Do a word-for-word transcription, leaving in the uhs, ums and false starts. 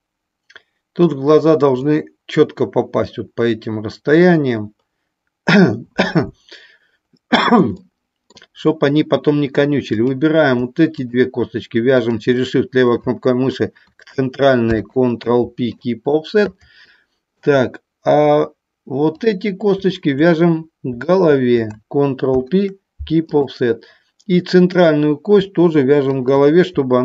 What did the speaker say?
Тут глаза должны четко попасть вот по этим расстояниям, чтобы они потом не конючили. Выбираем вот эти две косточки, вяжем через Shift левой кнопкой мыши к центральной, Control-P, Keep Offset. Так, а вот эти косточки вяжем к голове, Control-P, Keep Offset. И центральную кость тоже вяжем к голове, чтобы она